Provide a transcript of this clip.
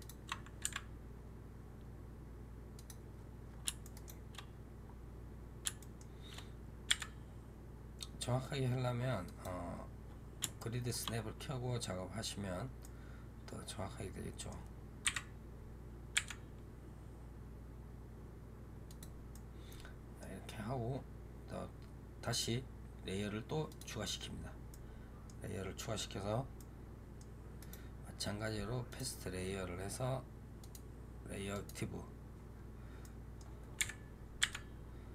정확하게 하려면 그리드 스냅을 켜고 작업하시면 더 정확하게 되겠죠. 이렇게 하고 또 다시 레이어를 또 추가시킵니다. 레이어를 추가시켜서 마찬가지로 패스트 레이어를 해서 레이어 액티브